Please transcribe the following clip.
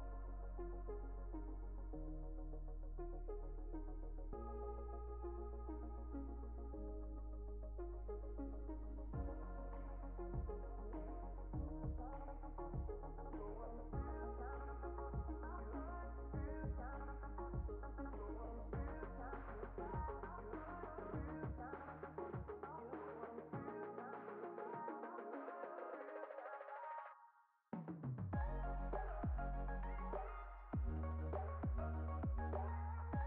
(no speech)